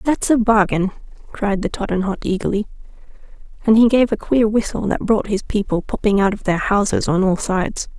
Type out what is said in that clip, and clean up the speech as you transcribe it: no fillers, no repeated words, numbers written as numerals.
"That's a bargain," cried the Tottenhot eagerly, and he gave a queer whistle that brought his people popping out of their houses on all sides.